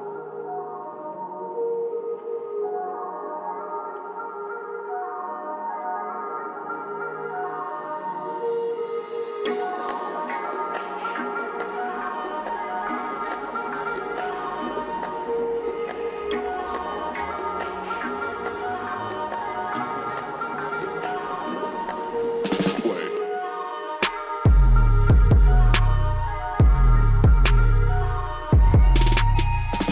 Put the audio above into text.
(no speech)